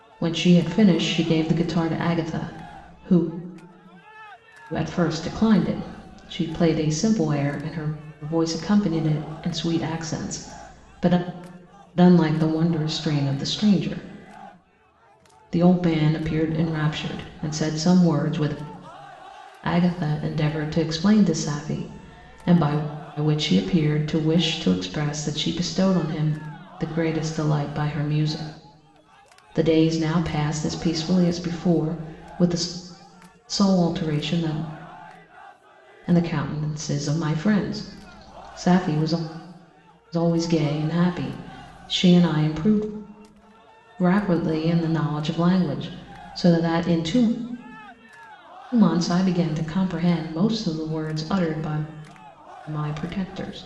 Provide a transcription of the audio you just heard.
When she had finished, she gave the guitar to Agatha, who at first declined it. She played a simple air, and her voice accompanied it in sweet accents, but unlike the wondrous strain of the stranger. The old man appeared enraptured, and said some words which Agatha endeavored to explain to Safie, and by which he appeared to wish to express that she bestowed on him the greatest delight by her music. The days now passed as peacefully as before, with the sole alteration and the countenances of my friends. Safie was always gay and happy. She and I improved rapidly in the knowledge of language, so that in 2 months I began to comprehend most of the words uttered by my protectors.